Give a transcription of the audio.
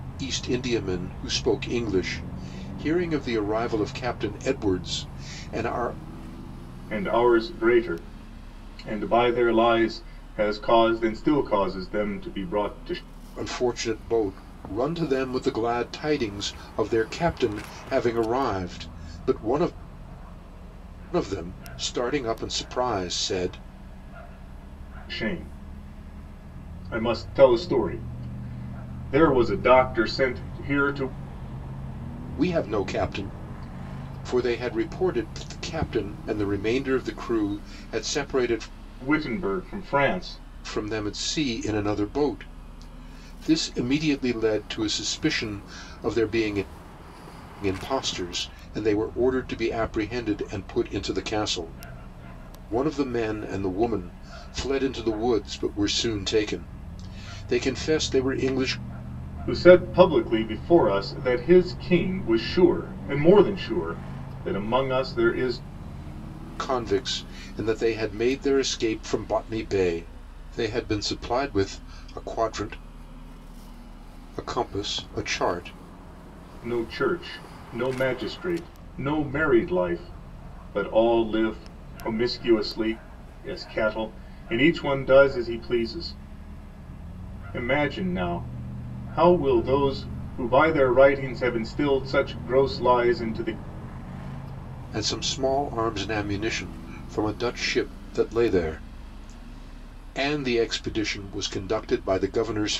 East Indiamen who spoke English, hearing of the arrival of Captain Edwards, and ours greater, and by their lies has caused and still causes them to be brought to unfortunate boat, run to them with the glad tidings of their captain having arrived. But one of them, starting up in surprise, said, "Shame, I must tell a story. There was a doctor sent here to..." "We have no captain," for they had reported that the captain and the remainder of the crew had separated Wittenberg from France from them at sea in another boat. This immediately led to a suspicion of their being impostors, and they were ordered to be apprehended and put into the castle. One of the men and the woman fled into the woods, but were soon taken. They confessed they were English, who said publicly before us that his king was sure, and more than sure, that among us there is convicts, and that they had made their escape from Botany Bay. They had been supplied with a quadrant, a compass, a chart. No church, no magistrate, no married life, but all live promiscuously as cattle, and each one does as he pleases. Imagine now, how will those who by their writings have instilled such gross lies into the... and some small arms and ammunition from a Dutch ship that lay there. And the expedition was conducted by the governor's